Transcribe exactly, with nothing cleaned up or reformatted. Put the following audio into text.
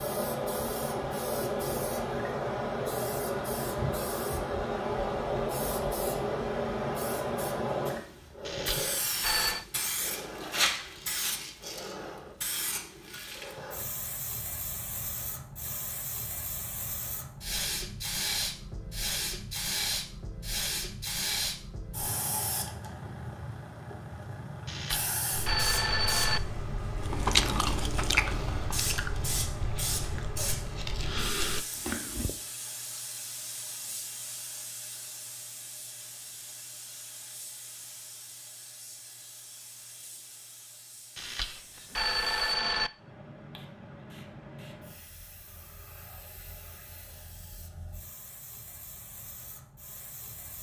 (no speech)